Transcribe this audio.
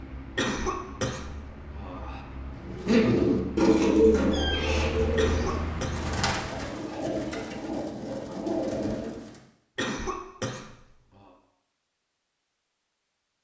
(no speech)